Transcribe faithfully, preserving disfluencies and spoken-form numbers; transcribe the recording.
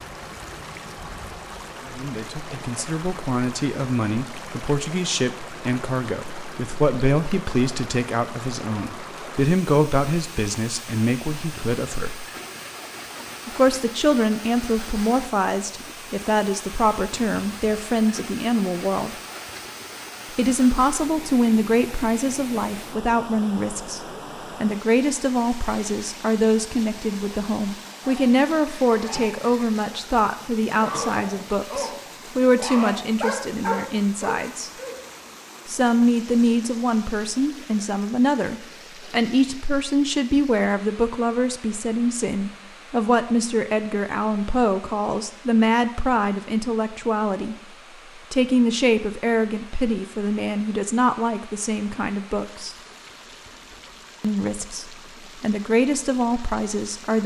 They took a considerable quantity of money, the Portuguese ship, and cargo, with what bail he pleased to take out of his own, bid him go about his business and make what he could of her. Of course, the children anthropomorphized, if that is the proper term, their friends of the animal world. It is impossible to win the great prizes of life without running risks, and the greatest of all prizes are those connected with the home. We can never afford to take overmuch thought for the outsides of books. We were too much interested in their insides. Some meet the needs of one person and some of another, and each person should beware of the book lover's besetting sin, of what Mister Edgar Allan Poe calls the mad pride of intellectuality, taking the shape of arrogant pity for the man who does not like the same kind of books. Risks, and the greatest of all prizes are